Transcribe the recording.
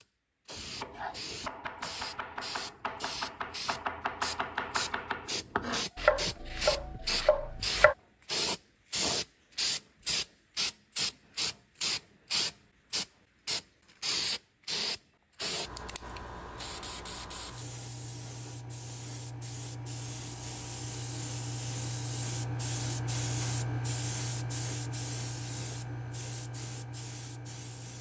(no speech)